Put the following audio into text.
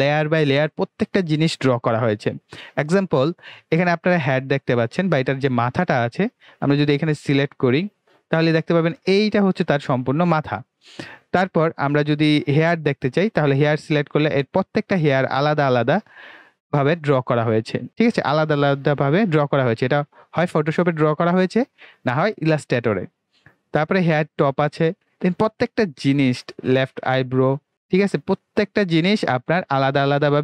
Layer by layer প্রত্যেকটা জিনিস draw করা হয়েছে। এক্সাম্পল, এখানে আপনারা হেড দেখতে পাচ্ছেন বা এটার যে মাথাটা আছে, আমরা যদি এখানে সিলেক্ট করি তাহলে দেখতে পাবেন এইটা হচ্ছে তার সম্পূর্ণ মাথা। তারপর আমরা যদি হেয়ার দেখতে চাই তাহলে হেয়ার সিলেক্ট করলে এর প্রত্যেকটা হেয়ার আলাদা আলাদা ভাবে ড্র করা হয়েছে, ঠিক আছে, আলাদা আলাদা ভাবে ড্র করা হয়েছে। এটা হয় ফটোশপে ড্র করা হয়েছে, না হয় ইলাস্ট্রেটরে। তারপরে হেয়ার টপ আছে, দেন প্রত্যেকটা জিনিস লেফট আইব্রো, ঠিক আছে, প্রত্যেকটা জিনিস আপনার আলাদা আলাদা ভাবে